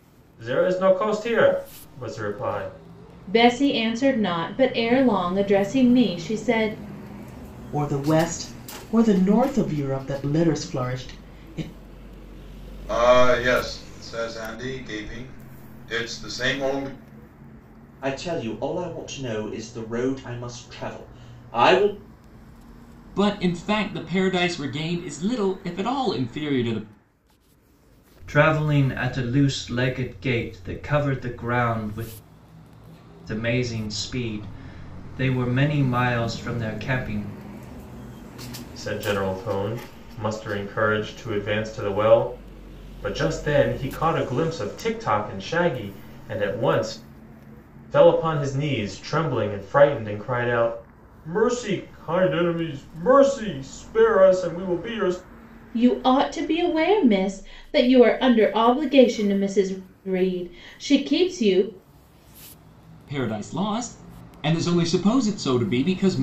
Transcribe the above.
"There is no coast here," was the reply. Bessie answered not, but ere long, addressing me, she said, "Or the west, or the north of Europe that letters flourished. Yes," says Andy, gaping. "It's the same old..." "I tell you, all I want to know is the road I must travel. I will..." But, in fact, the paradise regained is little, if at all, inferior to the... Travelling at a loose-legged gait that covered the ground with amazing speed, they were many miles from their camping, said General Thone, mustering courage to advance to the well. But just then he caught a glimpse of Tik-Tok and Shaggy, and at once fell upon his knees, trembling and frightened, and cried out, "Mercy, kind enemies, mercy! Spare us, and we will be yours." "You ought to be aware, miss, that you are under obligation to Mrs. Reed. She keeps you..." Paradise Lost, and is only supposed so to be because